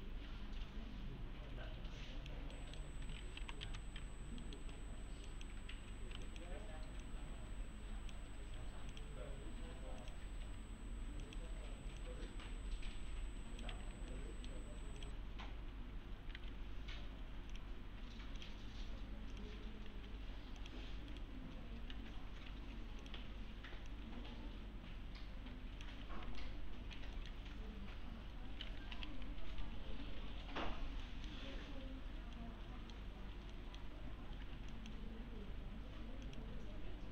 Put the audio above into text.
(no speech)